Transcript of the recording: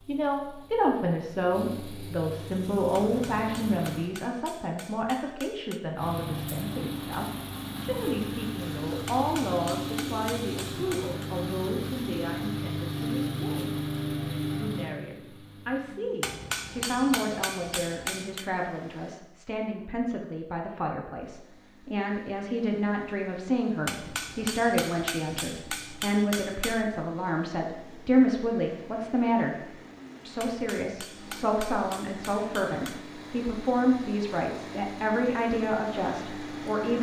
You know, in all fairness, so those simple old-fashioned remedies are sometimes more efficacious than all the dispensary stuff. Generally speaking, though, all laws require the approval of those whom they are intended to restrain. Lunarian. I see. She found Lord Elwood there in his traveling dress, standing pensively by the fireplace, and as he did not dream of seeing her, he started when she entered, and with an appearance of alarm said, "Dear Miss Woodley, what's the matter?" So serious, so solemn, and so fervent, he performed these rites that every idea of jest, or even